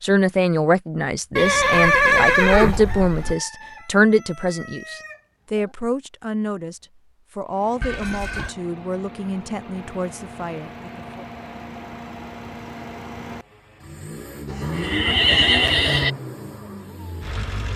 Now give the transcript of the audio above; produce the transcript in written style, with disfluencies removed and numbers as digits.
Sir Nathaniel recognized this and, like an old diplomatist, turned it to present use. They approached unnoticed, for all the multitude were looking intently towards the fire at the foot.